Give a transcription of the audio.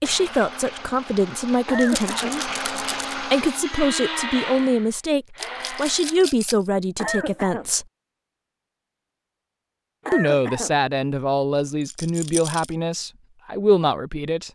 If she felt such confidence in my good intentions, and could suppose it to be only a mistake, why should you be so ready to take offense? You know the sad end of all Leslie's connubial happiness. I will not repeat it.